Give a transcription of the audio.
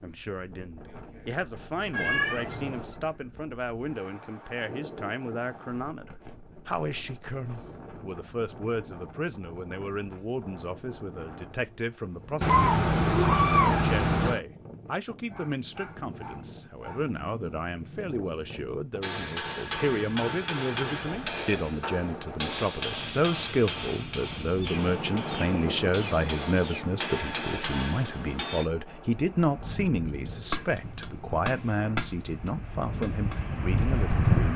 I'm sure I didn't. He has a fine one, for I've seen him stop in front of our window and compare his time with our chronometer. How is she, Colonel? Were the first words of the prisoner when they were in the warden's office with a detective from the prosecution. Chairs away. I shall keep them in strict confidence, however, now that I am fairly well assured there is no ulterior motive in your visit to me. Did on the journey to the metropolis, so skillful that though the merchant plainly showed by his nervousness that he thought he might have been followed, he did not seemingly suspect the quiet man seated not far from him, reading a little green